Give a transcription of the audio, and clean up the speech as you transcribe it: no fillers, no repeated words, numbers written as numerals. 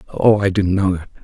Oh, I didn't know that.